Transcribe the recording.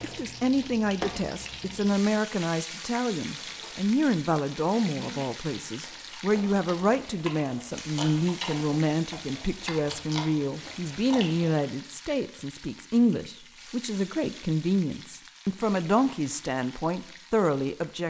If there's anything I detest, it's an Americanized Italian. And you're in Valedolmo, of all places, where you have a right to demand something unique and romantic and picturesque and real. He's been in the United States and speaks English, which is a great convenience, and from a donkey's standpoint, thoroughly objectionable.